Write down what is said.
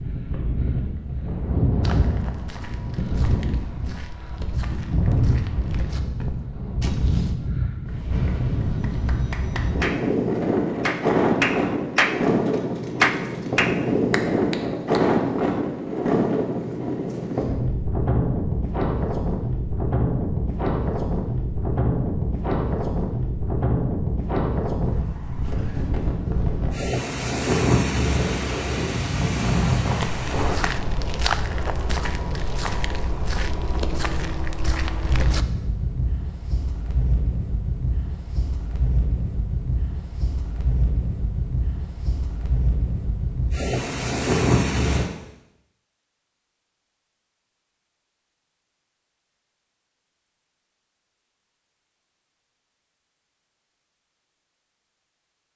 (no speech)